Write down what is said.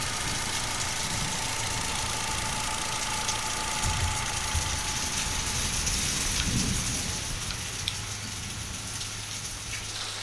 (no speech)